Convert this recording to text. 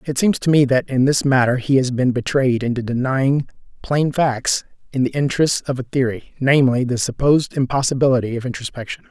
It seems to me that in this matter he has been betrayed into denying plain facts in the interests of a theory, namely the supposed impossibility of introspection.